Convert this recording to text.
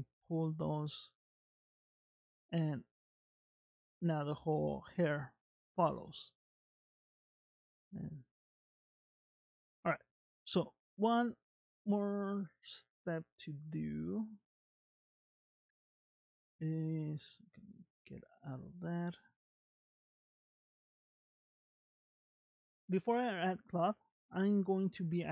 pull those, and now the whole hair follows. And all right, so one more step to do is get out of that. Before I add cloth, I'm going to be